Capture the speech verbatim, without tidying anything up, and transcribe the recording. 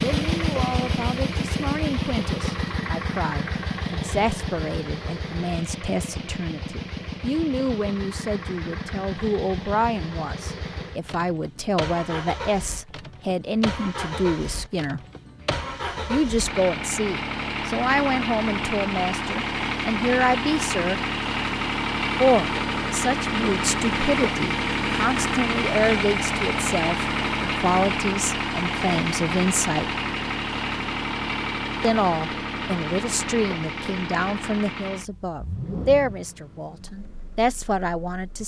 What knew you all about it this morning, Quintus? I cried, exasperated at the man's taciturnity. You knew when you said you would tell who O'Brien was, if I would tell whether the S had anything to do with Skinner. You just go and see. So I went home and told Master, and here I be, sir. Or, such rude stupidity constantly arrogates to itself the qualities and claims of insight. Then all, in a little stream that came down from the hills above. There, Mister Walton, that's what I wanted to